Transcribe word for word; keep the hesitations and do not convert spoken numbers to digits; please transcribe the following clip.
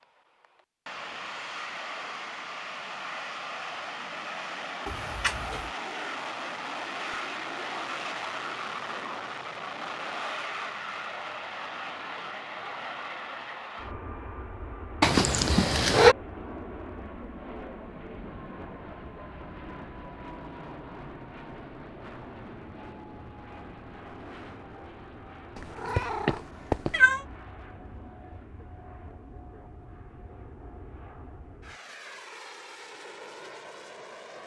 (no speech)